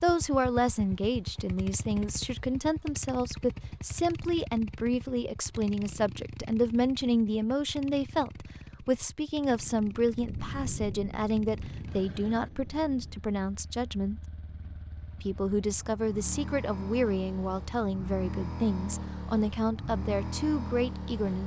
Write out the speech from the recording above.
Those who are less engaged in these things should content themselves with simply and briefly explaining a subject, and of mentioning the emotion they felt, with speaking of some brilliant passage and adding that they do not pretend to pronounce judgment. People who discover the secret of wearying while telling very good things, on account of their too great eagerness